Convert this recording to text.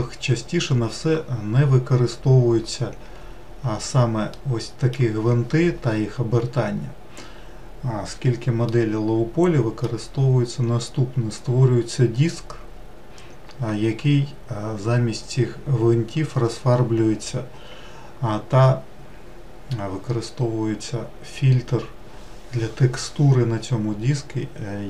Частіше на все не використовуються саме ось такі гвинти та їх обертання. Оскільки моделі лоу-полі використовується наступне. Створюється диск, який замість цих гвинтів розфарблюється та використовується фільтр для текстури на цьому диску,